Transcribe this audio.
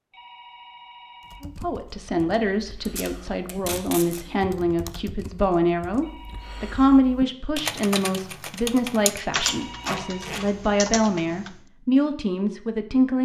A poet to send letters to the outside world on this handling of Cupid's bow and arrow. The comedy was pushed in the most businesslike fashion, horses led by a bell mare, mule teams with a tinkling